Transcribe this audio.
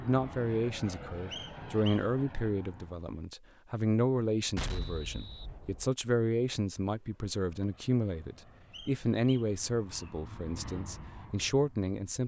If not, variations occur during an early period of development having no relation to reversion, yet such variations might be preserved and accumulated, if in any way serviceable, for instance, in shortening and simplifying